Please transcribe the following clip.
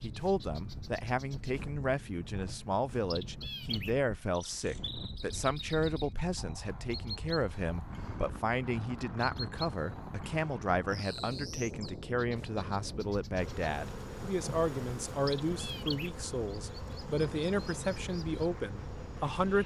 He told them that having taken refuge in a small village, he there fell sick, that some charitable peasants had taken care of him, but finding he did not recover, a camel driver had undertaken to carry him to the hospital at Baghdad. Previous arguments are adduced for weak souls, but if the inner perception be open, 100